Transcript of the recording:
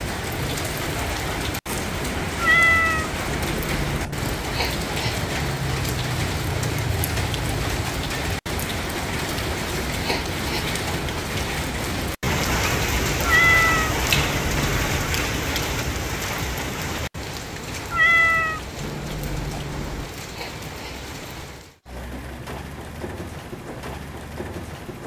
(no speech)